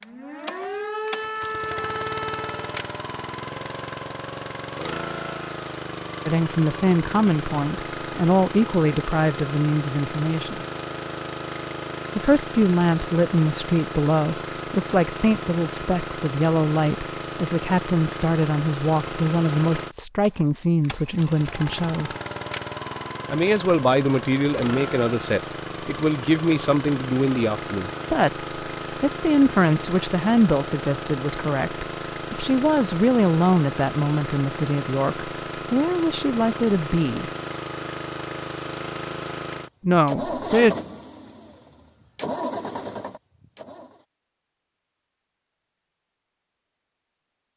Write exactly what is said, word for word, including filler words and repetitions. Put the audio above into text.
Starting from the same common point, and all equally deprived of the means of information. The first few lamps lit in the street below looked like faint little specks of yellow light as the captain started on his walk through one of the most striking scenes which England can show. I may as well buy the material and make another set. It will give me something to do in the afternoon. But if the inference which the handbill suggested was correct, if she was really alone at that moment in the city of York, where was she likely to be? No, say it.